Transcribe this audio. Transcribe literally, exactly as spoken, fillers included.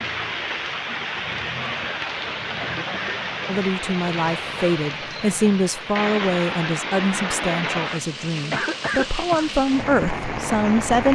To my life faded and seemed as far away and as unsubstantial as a dream. The poem from Earth, some seven